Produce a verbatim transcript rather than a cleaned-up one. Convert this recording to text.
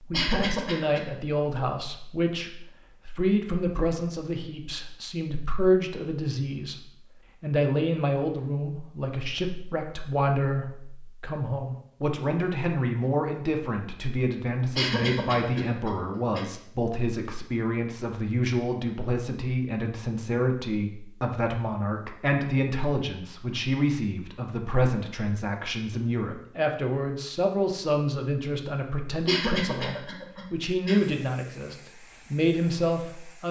we passed the night at the old house, which, freed from the presence of the Heaps, seemed purged of a disease; and I lay in my old room like a shipwrecked wanderer come home. What rendered Henry more indifferent to the advances made by the Emperor was, both his experience of the usual duplicity and insincerity of that monarch, and the intelligence which he received of the present transactions in Europe. Afterwards, several sums of interest on a pretended principal, which he knew did not exist, made himself